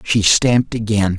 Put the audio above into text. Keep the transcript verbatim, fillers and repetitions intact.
She stamped again.